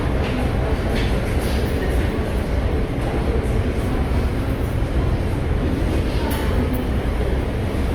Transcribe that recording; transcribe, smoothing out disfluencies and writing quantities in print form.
(no speech)